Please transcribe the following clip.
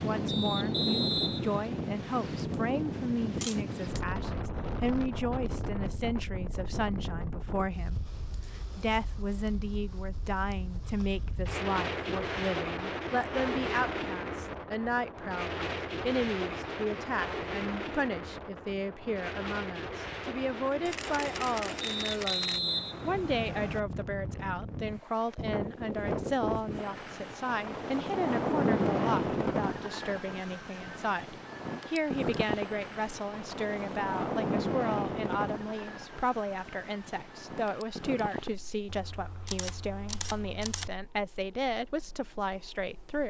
Once more, youth, joy, and hope sprang from the Phoenix's ashes and rejoiced in the centuries of sunshine before him. Death was indeed worth dying to make this life worth living. Let them be outcasts and night prowlers, enemies to be attacked and punished if they appear among us, to be avoided by all in their loneliness. One day I drove the birds out, then crawled in under a sill on the opposite side and hid in a corner of the loft without disturbing anything inside. Here he began a great rustle and stirring about, like a squirrel in autumn leaves, probably after insects, though it was too dark to see just what he was doing. On the instant, as they did, was to fly straight through.